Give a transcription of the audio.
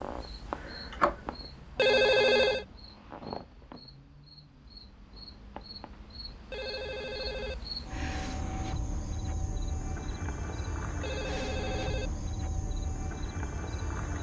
(no speech)